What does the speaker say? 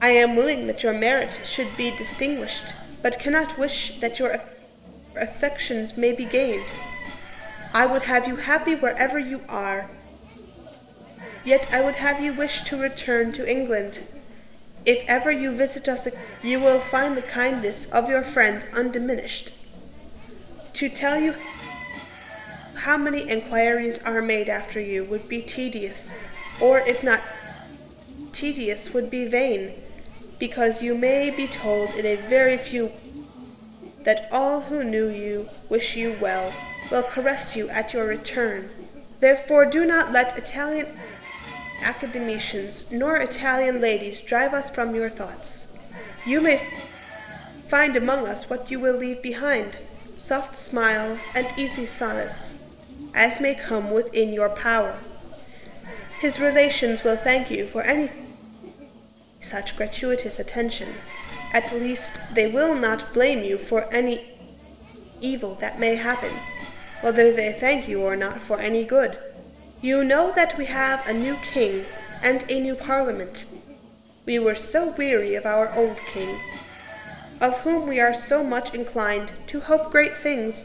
I am willing that your merit should be distinguished, but cannot wish that your affections may be gained. I would have you happy wherever you are, yet I would have you wish to return to England. If ever you visit us, you will find the kindness of your friends undiminished. To tell you how many inquiries are made after you would be tedious, or if not tedious, would be vain, because you may be told in a very few that all who knew you wish you well, will caress you at your return. Therefore do not let Italian academicians nor Italian ladies drive us from your thoughts. You may find among us what you will leave behind, soft smiles and easy sonnets, as may come within your power. His relations will thank you for any such gratuitous attention. At least they will not blame you for any evil that may happen, whether they thank you or not for any good. You know that we have a new king and a new parliament. We were so weary of our old king, of whom we are so much inclined to hope great things,